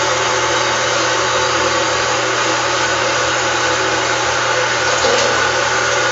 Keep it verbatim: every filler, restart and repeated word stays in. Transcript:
(no speech)